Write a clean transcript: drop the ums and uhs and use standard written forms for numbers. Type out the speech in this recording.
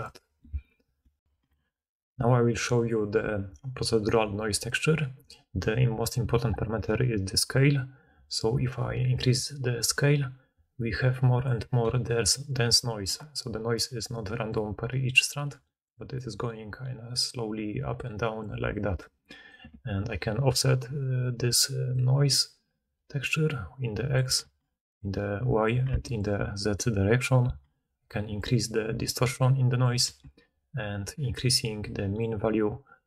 Now I will show you the procedural noise texture. The most important parameter is the scale. So if I increase the scale, we have more and more dense noise. So the noise is not random per each strand, but it is going kind of slowly up and down like that. And I can offset this noise texture in the X, in the Y, and in the Z direction. I can increase the distortion in the noise, and increasing the mean value